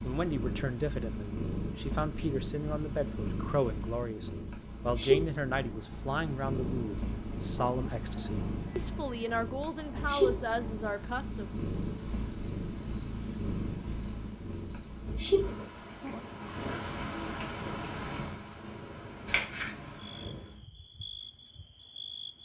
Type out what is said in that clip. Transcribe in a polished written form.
When Wendy returned diffidently, she found Peter sitting on the bedpost crowing gloriously, while Jane in her nightie was flying round the room in solemn ecstasy. Peacefully in our golden palace as is our custom.